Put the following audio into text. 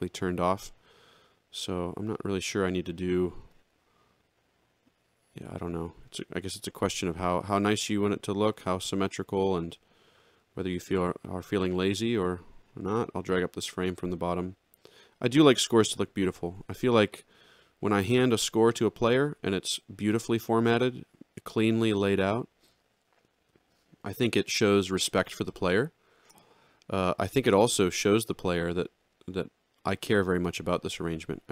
turned off. So I'm not really sure I need to do, I don't know. I guess it's a question of how nice you want it to look, how symmetrical, and whether you are feeling lazy or not. I'll drag up this frame from the bottom. I do like scores to look beautiful. I feel like when I hand a score to a player and it's beautifully formatted, cleanly laid out, I think it shows respect for the player. I think it also shows the player that I care very much about this arrangement.